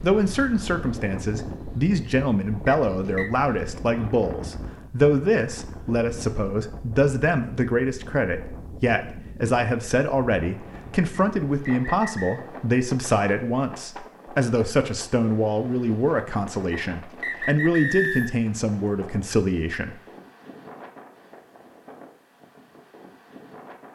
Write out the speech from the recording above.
though in certain circumstances these gentlemen bellow their loudest like bulls, though this, let us suppose, does them the greatest credit, yet, as I have said already, confronted with the impossible, they subside at once, as though such a stone wall really were a consolation, and really did contain some word of conciliation.